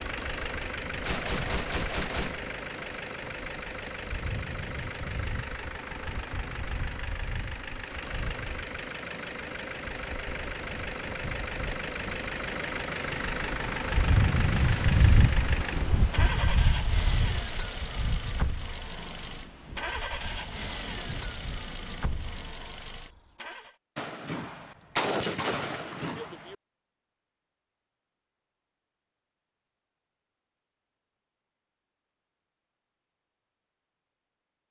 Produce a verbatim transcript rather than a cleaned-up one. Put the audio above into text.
(no speech)